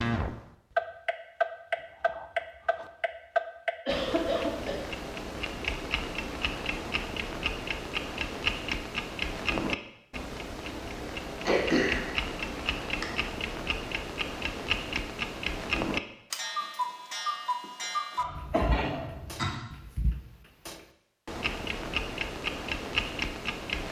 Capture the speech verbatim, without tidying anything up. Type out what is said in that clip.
(no speech)